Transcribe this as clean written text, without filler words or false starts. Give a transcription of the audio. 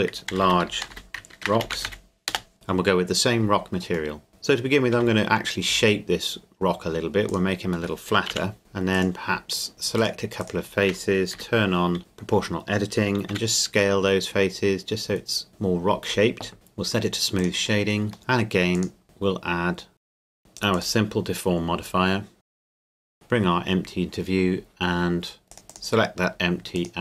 split large rocks, and we'll go with the same rock material. So to begin with, I'm going to actually shape this rock a little bit. We'll make him a little flatter, and then perhaps select a couple of faces, turn on proportional editing, and just scale those faces just so it's more rock shaped. We'll set it to smooth shading, and again we'll add our simple deform modifier, bring our empty into view and select that empty